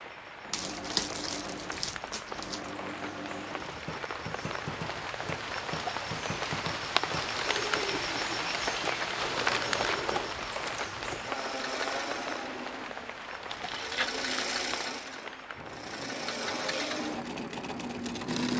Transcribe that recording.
(no speech)